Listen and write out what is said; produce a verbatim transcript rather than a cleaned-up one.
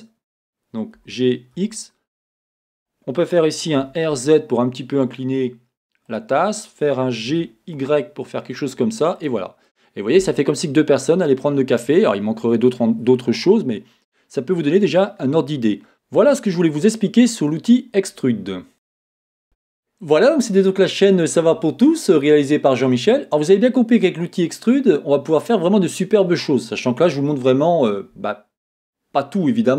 Donc Gx. On peut faire ici un R Z pour un petit peu incliner la tasse, faire un G Y pour faire quelque chose comme ça, et voilà. Et vous voyez, ça fait comme si que deux personnes allaient prendre le café. Alors il manquerait d'autres choses, mais ça peut vous donner déjà un ordre d'idée. Voilà ce que je voulais vous expliquer sur l'outil Extrude. Voilà, c'était donc la chaîne Savoir pour tous, réalisée par Jean-Michel. Alors vous avez bien compris qu'avec l'outil Extrude, on va pouvoir faire vraiment de superbes choses, sachant que là je vous montre vraiment, euh, bah, pas tout évidemment.